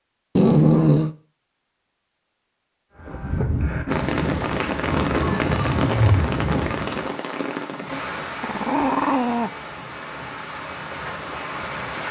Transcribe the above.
(no speech)